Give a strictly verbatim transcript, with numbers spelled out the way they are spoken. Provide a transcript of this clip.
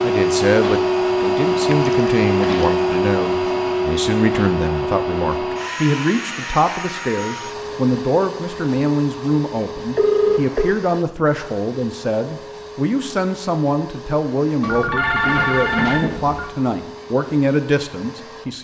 I did, sir, but they didn't seem to contain what he wanted to know. He soon returned them without remark. He had reached the top of the stairs when the door of Mister Manley's room opened. He appeared on the threshold and said, "Will you send someone to tell William Roper to be here at nine o'clock tonight?" Working at a distance, he